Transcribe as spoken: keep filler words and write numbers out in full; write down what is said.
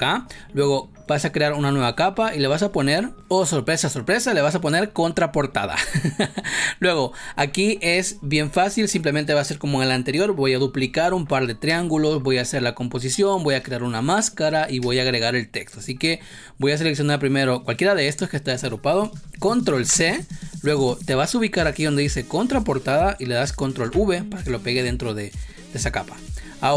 acá. Luego vas a crear una nueva capa y le vas a poner, oh sorpresa, sorpresa, le vas a poner contraportada. Luego aquí es bien fácil, simplemente va a ser como en el anterior. Voy a duplicar un par de triángulos, voy a hacer la composición, voy a crear una máscara y voy a agregar el texto. Así que voy a seleccionar primero cualquiera de estos que está desagrupado, control C. Luego te vas a ubicar aquí donde dice contraportada y le das control V para que lo pegue dentro de, de esa capa.